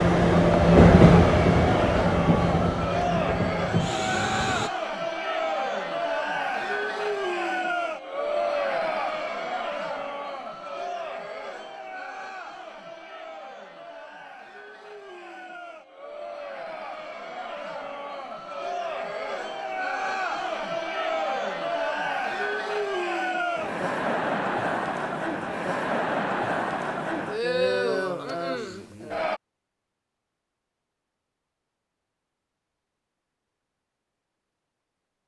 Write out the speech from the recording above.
(no speech)